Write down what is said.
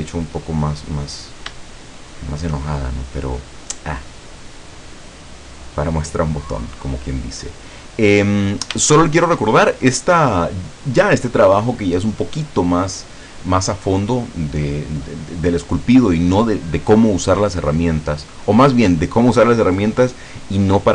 hecho un poco más enojada, ¿no? Pero para muestra un botón, como quien dice. Solo quiero recordar este trabajo que ya es un poquito más a fondo del esculpido y no de cómo usar las herramientas, o más bien de cómo usar las herramientas y no para